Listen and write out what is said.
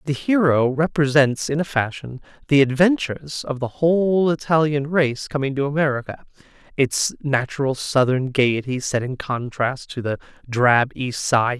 The hero represents, in a fashion, the adventures of the whole Italian race coming to America. Its natural southern gaiety set in contrast to the drab East Side